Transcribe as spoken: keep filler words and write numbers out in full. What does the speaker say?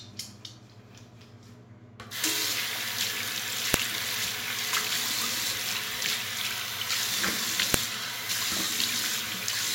(no speech)